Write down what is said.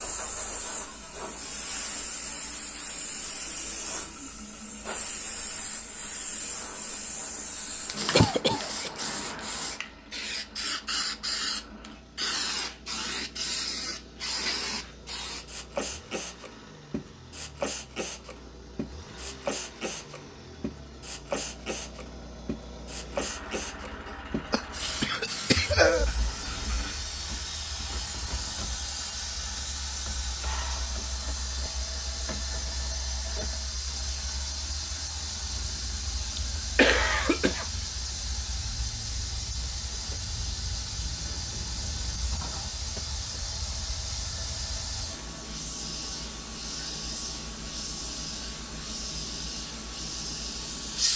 (no speech)